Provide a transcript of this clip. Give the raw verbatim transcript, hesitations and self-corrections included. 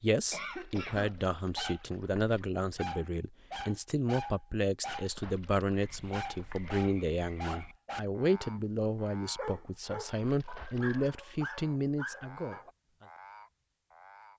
"Yes?" inquired Durham, sitting with another glance at Beryl, and still more perplexed as to the baronet's motive for bringing the young man. "I waited below while you spoke with Sir Simon, and you left fifteen minutes ago."